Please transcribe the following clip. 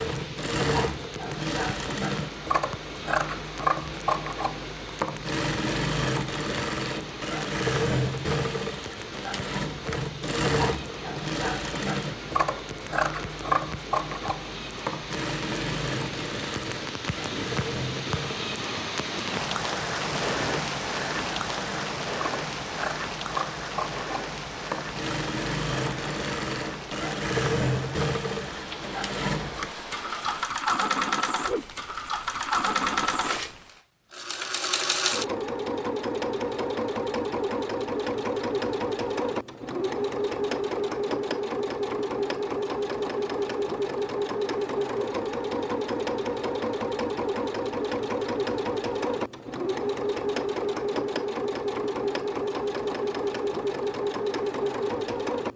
(no speech)